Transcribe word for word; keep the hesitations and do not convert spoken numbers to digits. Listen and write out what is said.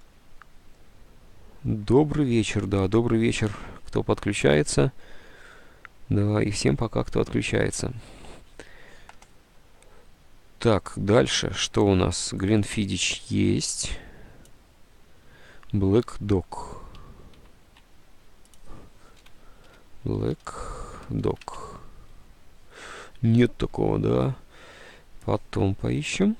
Добрый вечер, да, добрый вечер, кто подключается. Да, и всем пока, кто отключается. Так, дальше, что у нас? Гленфидич есть. Black Dog. Black Dog. Нет такого, да. Потом поищем.